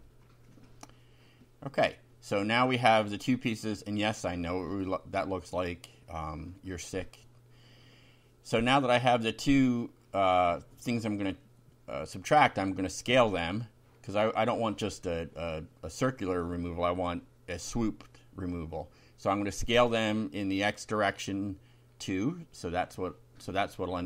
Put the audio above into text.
Okay, so now we have the 2 pieces, and yes, I know what that looks like. You're sick. So now that I have the 2 things I'm going to subtract, I'm going to scale them, because I don't want just a circular removal. I want a swooped removal. So I'm going to scale them in the x direction 2. So that's what I'll end